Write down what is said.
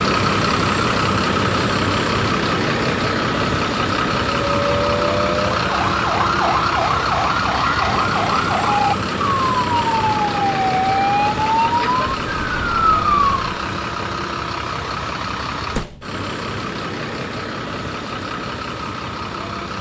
(no speech)